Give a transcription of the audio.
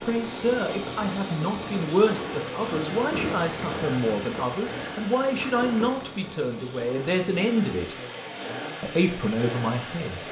Pray, sir, if I have not been worse than others, why should I suffer more than others? And why should I not be turned away, and there's an end of it? Apron over my head.